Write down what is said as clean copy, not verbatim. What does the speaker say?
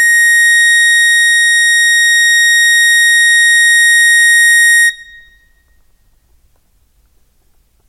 (no speech)